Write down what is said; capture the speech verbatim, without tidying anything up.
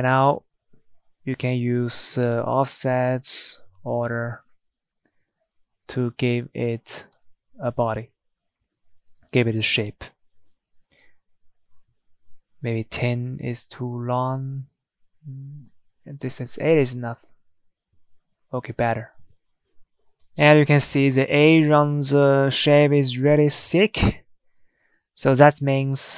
Now you can use uh, offsets order to give it a body, give it a shape. Maybe ten is too long, and distance eight is enough. Okay, better. And you can see the edge on the shape is really thick, so that means